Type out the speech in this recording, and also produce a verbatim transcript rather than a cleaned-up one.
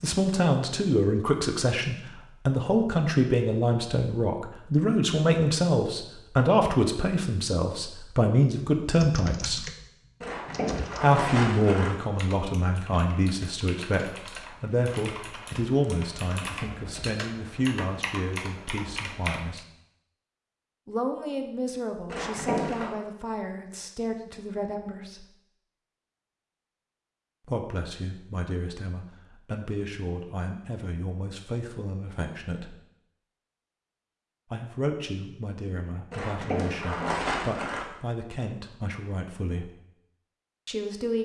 The small towns too are in quick succession, and the whole country being a limestone rock, the roads will make themselves, and afterwards pay for themselves, by means of good turnpikes. How few more than the common lot of mankind leaves us to expect, and therefore it is almost time to think of spending the few last years in peace and quietness. Lonely and miserable, she sat down by the fire and stared into the red embers. God bless you, my dearest Emma, and be assured I am ever your most faithful and affectionate. I have wrote you, my dear Emma, without erasure, but by the Kent I shall write fully. She was doing